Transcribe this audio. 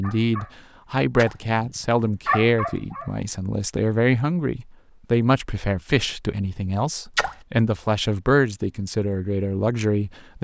Indeed, high-bred cats seldom care to eat mice unless they are very hungry. They much prefer fish to anything else, and the flesh of birds they consider a greater luxury